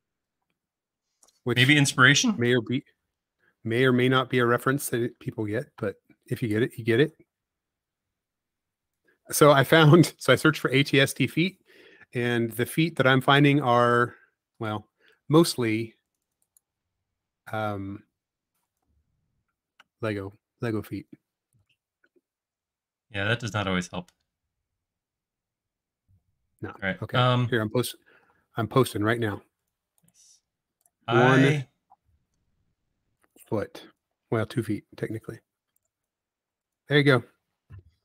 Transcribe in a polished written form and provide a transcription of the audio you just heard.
Which maybe inspiration may or may not be a reference that people get, but if you get it, you get it. So I searched for ATST feet, and the feet that I'm finding are, well, mostly Lego feet. Yeah, that does not always help. No. All right. Okay. Here, I'm posting right now. 1 foot. Well, 2 feet technically. There you go.